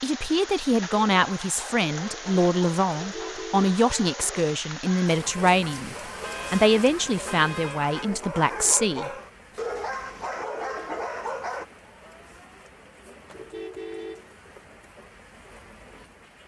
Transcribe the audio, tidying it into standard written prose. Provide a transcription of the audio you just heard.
It appeared that he had gone out with his friend, Lord Lavant, on a yachting excursion in the Mediterranean, and they eventually found their way into the Black Sea.